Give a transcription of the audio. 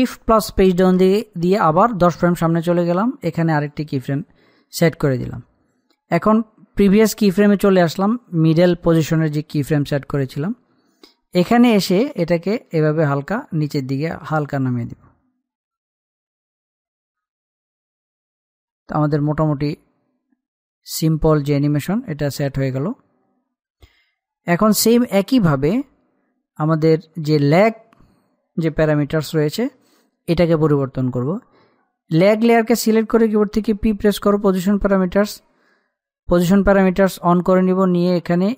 If plus page down দিয়ে আবার 10 frame সামনে চলে গেলাম, এখানে আরেকটি কি ফ্রেম সেট করে দিলাম। এখন প্রিভিয়াস কি ফ্রেমে চলে আসলাম, মিডল পজিশনের যে কি ফ্রেম সেট করেছিলাম, এখানে এসে এটাকে এভাবে হালকা নিচের দিকে হালকা নামিয়ে দিব। তো আমাদের মোটামুটি সিম্পল যে অ্যানিমেশন এটা সেট হয়ে গেল। এখন সেম একইভাবে আমাদের যে ল্যাগ যে প্যারামিটারস রয়েছে এটাকে পরিবর্তন করব। ল্যাগ লেয়ারকে সিলেক্ট করে কিবোর্ড থেকে পি প্রেস করো, পজিশন প্যারামিটারস অন করে নিব, নিয়ে এখানে